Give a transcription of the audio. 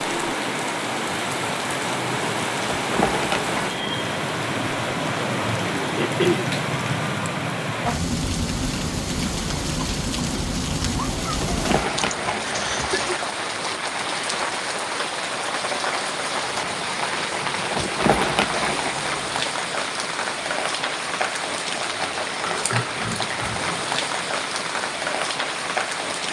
(no speech)